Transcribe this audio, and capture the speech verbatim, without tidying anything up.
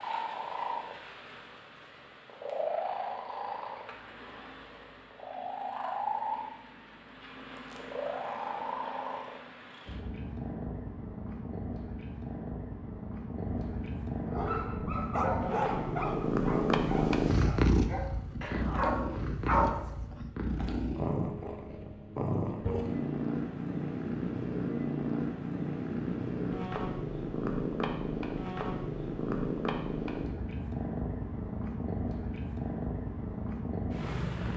(no speech)